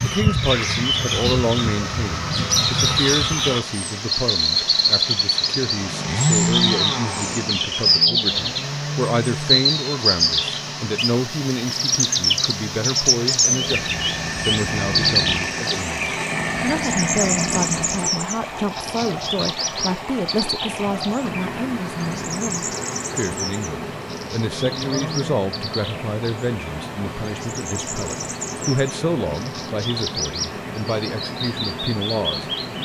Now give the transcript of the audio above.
The King's policies had all along maintained that the fears and jealousies of the Parliament, after the securities so early and easily given to public liberty, were either feigned or groundless, and that no human institution could be better poised and adjusted than was now the government of England. And I had no feeling inside my head. My heart jumped slow with joy, for I feared lest at this last moment my end was in this war. Feared in England, and the sectaries resolved to gratify their vengeance in the punishment of this prelate, who had so long, by his authority, and by the execution of penal laws,